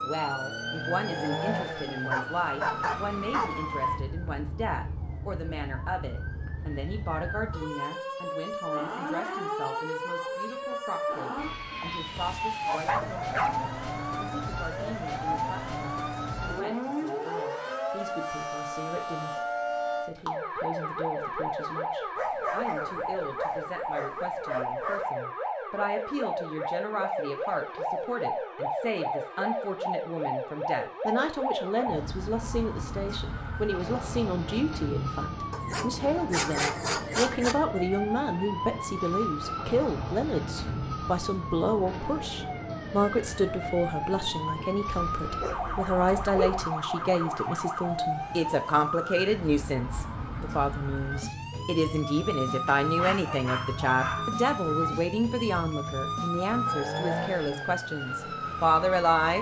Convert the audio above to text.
Well, if one isn't interested in one's life, one may be interested in one's death, or the manner of it. And then he bought a gardenia, and went home and dressed himself in his most beautiful frock coat, and his softest white silk stockings, and put the gardenia in his buttonhole, and went to see the girl. "These good people will see you at dinner," said he, closing the door of the porter's lodge. "I am too ill to present my request to you in person, but I appeal to your generosity of heart to support it, and save this unfortunate woman from death." The night on which Leonards was last seen at the station, when he was last seen on duty in fact, Miss Hale was there, walking about with a young man who, Betsy believes, killed Leonards by some blow or push. Margaret stood before her, blushing like any culprit, with her eyes dilating as she gazed at Mrs. Thornton. "It's a complicated nuisance," the father mused. "It isn't even as if I knew anything of the chap." The devil was waiting for the onlooker in the answers to his careless questions. "Father alive?"